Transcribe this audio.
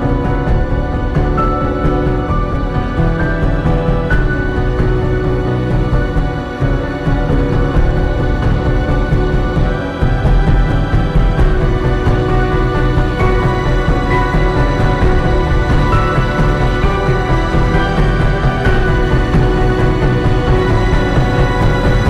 (no speech)